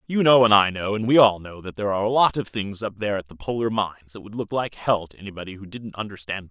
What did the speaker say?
You know and I know, and we all know, that there are a lot of things up there at the polar mines that would look like hell to anybody who didn't understand